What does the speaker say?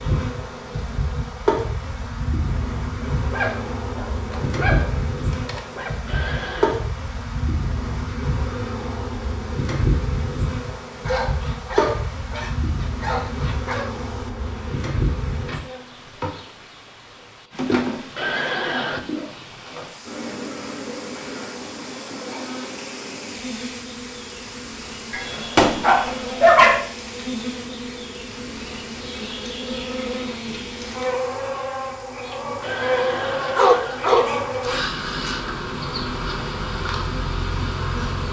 (no speech)